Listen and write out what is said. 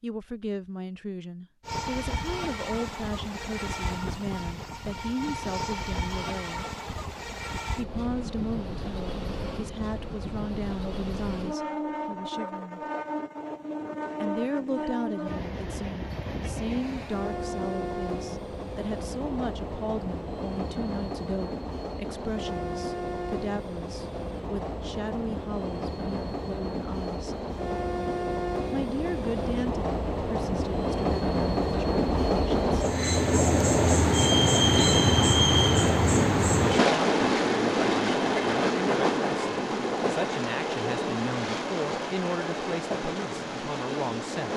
You will forgive my intrusion." There was a kind of old-fashioned courtesy in his manner that he himself was dimly aware. He paused a moment, however. His hat was drawn down over his eyes. He was shivering. And there looked out at him, it seemed, the same dark, sallow face that had so much appalled him only 2 nights ago, expressionless, cadaverous, with shadowy hollows beneath the glittering eyes. "My dear good Danton," persisted Mr. Medderbrook with charming patience. Such an action has been known before in order to place the police upon a wrong scent.